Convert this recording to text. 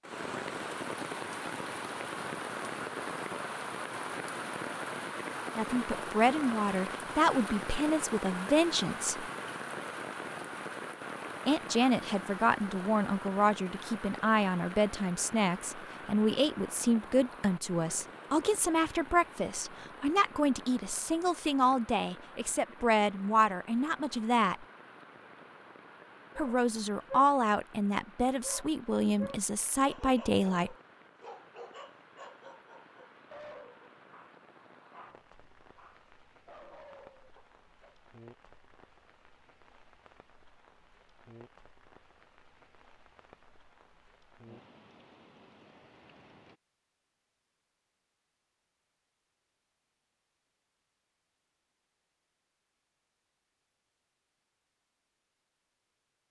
Nothing but bread and water. That would be penance with a vengeance. Aunt Janet had forgotten to warn Uncle Roger to keep an eye on our bedtime snacks, and we ate what seemed good unto us. I'll get some after breakfast. I'm not going to eat a single thing all day, except bread and water, and not much of that. Her roses are all out, and that bed of Sweet William is a sight by daylight.